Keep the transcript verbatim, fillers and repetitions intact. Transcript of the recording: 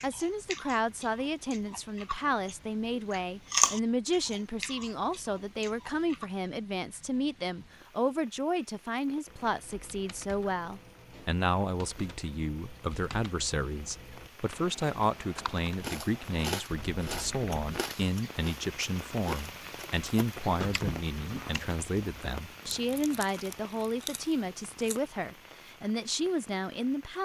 As soon as the crowd saw the attendants from the palace, they made way, and the magician, perceiving also that they were coming for him, advanced to meet them, overjoyed to find his plot succeed so well. And now I will speak to you of their adversaries. But first I ought to explain that the Greek names were given to Solon in an Egyptian form, and he inquired their meaning and translated them. She had invited the holy Fatima to stay with her, and that she was now in the palace